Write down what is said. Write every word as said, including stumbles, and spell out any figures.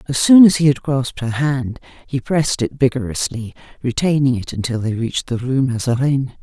As soon as he had grasped her hand, he pressed it vigorously, retaining it until they reached the Rue Mazarine.